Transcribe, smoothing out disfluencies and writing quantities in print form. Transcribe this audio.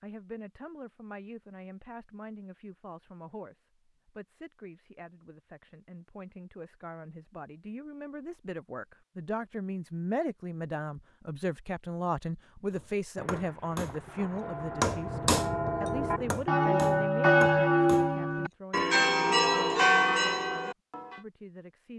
I have been a tumbler from my youth, and I am past minding a few falls from a horse. But Sitgreaves," he added with affection, and pointing to a scar on his body, "do you remember this bit of work?" "The doctor means medically, madame," observed Captain Lawton, with a face that would have honored the funeral of the deceased. "At least they would have been when they made the Captain, throwing liberty that exceeds